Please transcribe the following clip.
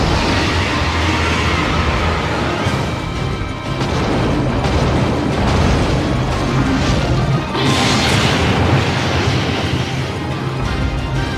(no speech)